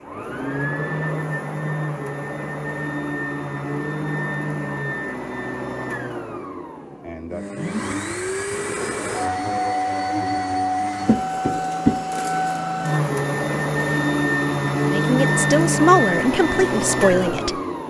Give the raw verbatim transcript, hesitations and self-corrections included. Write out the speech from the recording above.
And uh, making it still smaller and completely spoiling it.